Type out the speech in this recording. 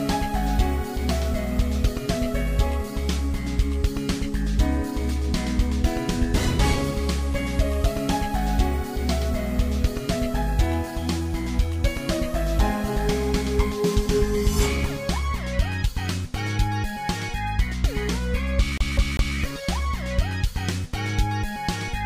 (no speech)